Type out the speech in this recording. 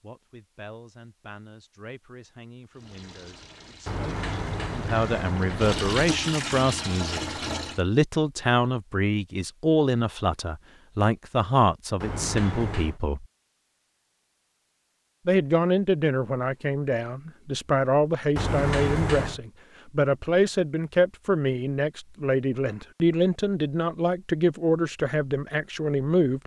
What with bells and banners, draperies hanging from windows, powder and reverberation of brass music, the little town of Brieg is all in a flutter, like the hearts of its simple people. They had gone into dinner when I came down, despite all the haste I made in dressing, but a place had been kept for me next Lady Linton. Lady Linton did not like to give orders to have them actually moved